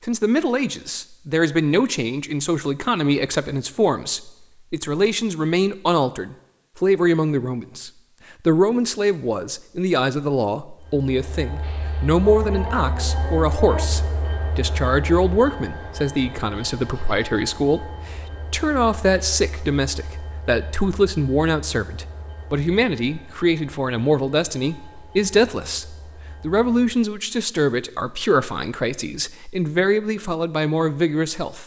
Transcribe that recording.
Since the Middle Ages, there has been no change in social economy except in its forms. Its relations remain unaltered. Slavery among the Romans. The Roman slave was, in the eyes of the law, only a thing, no more than an ox or a horse. Discharge your old workman, says the economist of the proprietary school. Turn off that sick domestic, that toothless and worn-out servant. But humanity, created for an immortal destiny, is deathless. The revolutions which disturb it are purifying crises, invariably followed by more vigorous health.